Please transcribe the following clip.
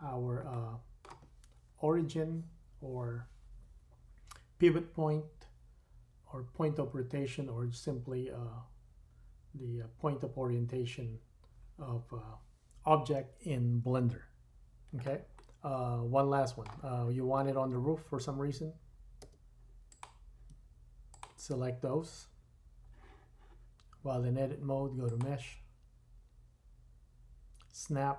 our origin or pivot point or point of rotation, or simply the point of orientation of object in Blender. Okay, one last one. You want it on the roof for some reason. Select those. While in edit mode, go to mesh, snap,